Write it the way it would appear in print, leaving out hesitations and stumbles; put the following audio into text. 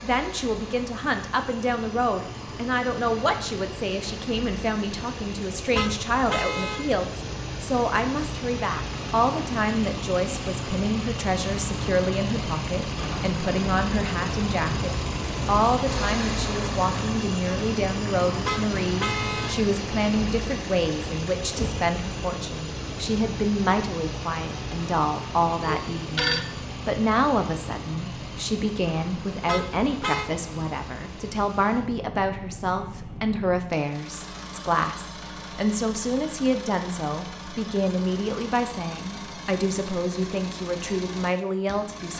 Then she will begin to hunt up and down the road, and I don't know what she would say if she came and found me talking to a strange child out in the fields. So I must hurry back." All the time that Joyce was pinning her treasures securely in her pocket and putting on her hat and jacket, all the time that she was walking demurely down the road with Marie, she was planning different ways in which to spend her fortune. She had been mightily quiet and dull all that evening, but now of a sudden she began, without any preface whatever, to tell Barnaby about herself and her affairs, Glass, and so soon as he had done so, began immediately by saying, "I do suppose you think you were treated mightily ill to be